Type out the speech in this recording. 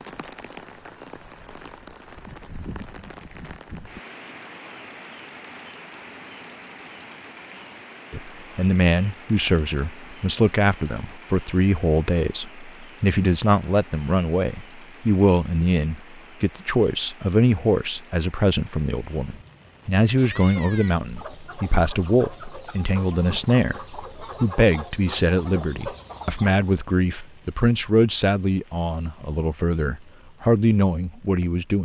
And the man who serves her must look after them for 3 whole days, and if he does not let them run away, he will, in the end, get the choice of any horse as a present from the old woman. And as he was going over the mountain, he passed a wolf entangled in a snare, who begged to be set at liberty. Half mad with grief, the prince rode sadly on a little further, hardly knowing what he was doing.